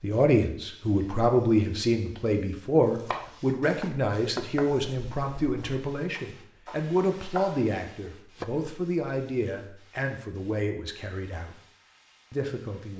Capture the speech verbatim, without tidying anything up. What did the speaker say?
The audience, who would probably have seen the play before, would recognize that here was an impromptu interpolation, and would applaud the actor both for the idea and for the way it was carried out. Difficulty